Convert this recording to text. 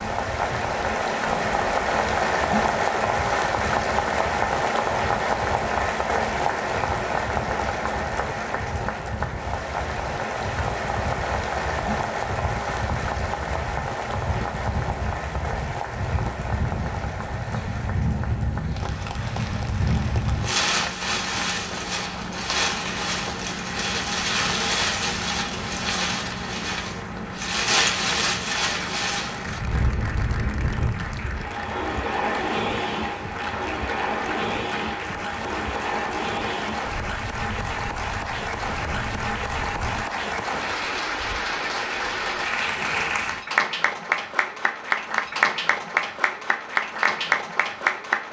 (no speech)